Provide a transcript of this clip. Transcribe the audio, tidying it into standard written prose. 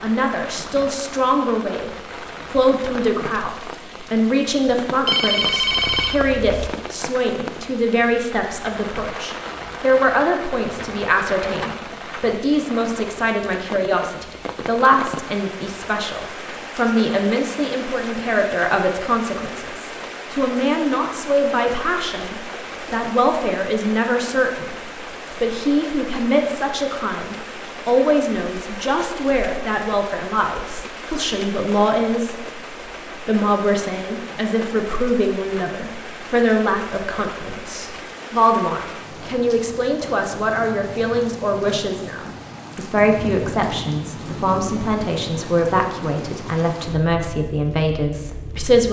Another, still stronger wave flowed through the crowd, and reaching the front ranks, carried it swaying to the very steps of the porch. There were other points to be ascertained, but these most excited my curiosity, the last and especial, from the immensely important character of its consequences. To a man not swayed by passion, that welfare is never certain, but he who commits such a crime always knows just where that welfare lies. "We'll show you what law is," the mob were saying, as if reproving one another for their lack of confidence. "Valdemar, can you explain to us what are your feelings or wishes now?" With very few exceptions, the farms and plantations were evacuated and left to the mercy of the invaders.